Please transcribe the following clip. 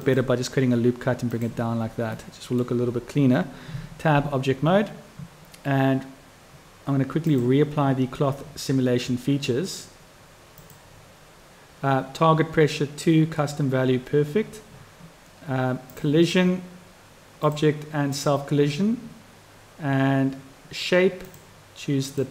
better by just creating a loop cut and bring it down like that. It just will look a little bit cleaner. Tab object mode, and I'm going to quickly reapply the cloth simulation features. Target pressure 2, custom value perfect. Collision, object and self collision, and shape, choose the